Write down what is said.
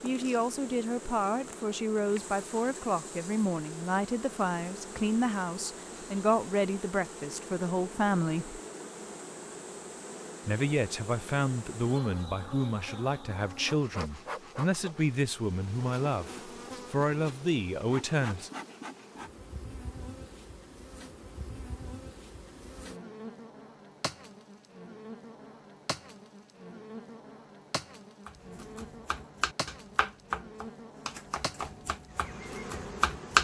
Beauty also did her part, for she rose by 4 o'clock every morning, lighted the fires, cleaned the house, and got ready the breakfast for the whole family. Never yet have I found the woman by whom I should like to have children, unless it be this woman whom I love, for I love thee, O Eternus.